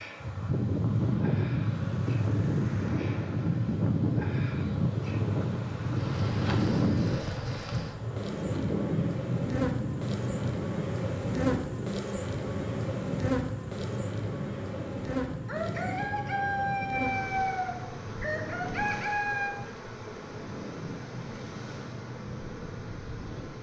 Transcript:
(no speech)